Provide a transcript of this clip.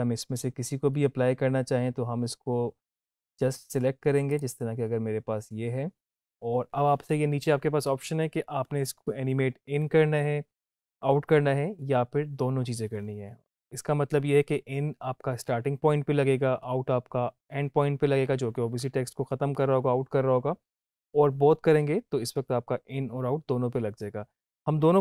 हम इसमें से किसी को भी अप्लाई करना चाहें तो हम इसको जस्ट सिलेक्ट करेंगे, जिस तरह के अगर मेरे पास ये है। और अब आपसे ये नीचे आपके पास ऑप्शन है कि आपने इसको एनिमेट इन करना है, आउट करना है, या फिर दोनों चीज़ें करनी है। इसका मतलब ये है कि इन आपका स्टार्टिंग पॉइंट पे लगेगा, आउट आपका एंड पॉइंट पे लगेगा, जो कि ओबीसी टेक्स्ट को ख़त्म कर रहा होगा, आउट कर रहा होगा। और बोथ करेंगे तो इस वक्त आपका इन और आउट दोनों पे लग जाएगा। हम दोनों